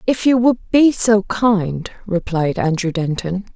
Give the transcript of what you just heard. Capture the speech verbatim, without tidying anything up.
"If you would be so kind," replied Andrew Denton.